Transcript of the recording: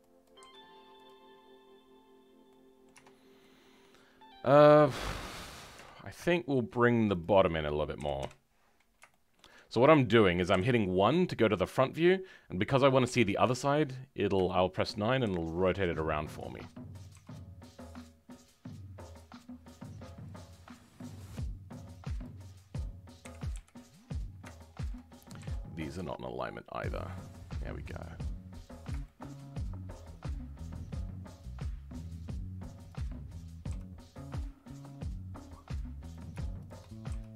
I think we'll bring the bottom in a little bit more. So what I'm doing is I'm hitting 1 to go to the front view, and because I want to see the other side, I'll press 9 and it'll rotate it around for me. These are not in alignment either. There we go.